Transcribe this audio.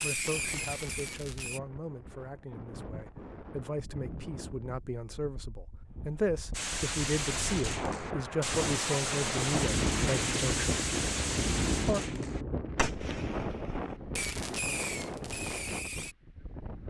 We're supposed to happen to have chosen the wrong moment for acting in this way. Advice to make peace would not be unserviceable. And this, if we did but see it, is just what we stand towards the need of at this juncture.